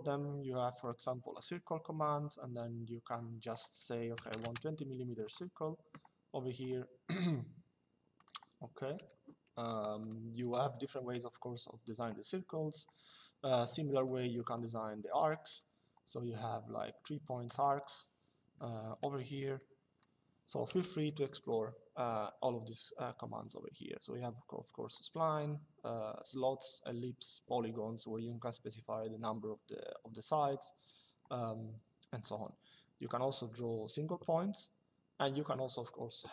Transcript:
them, you have, for example, a circle command, and then you can just say, okay, I want 20 millimeter circle over here. Okay. You have different ways, of course, of designing the circles. Similar way you can design the arcs. So you have like 3 points arcs over here. So feel free to explore all of these commands over here. So you have, of course, spline, slots, ellipse, polygons, where you can specify the number of the sides, and so on. You can also draw single points, and you can also, of course,